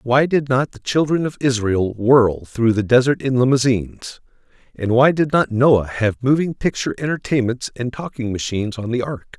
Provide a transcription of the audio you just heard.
Why did not the children of Israel whirl through the desert in limousines? And why did not Noah have moving picture entertainments and talking machines on the ark?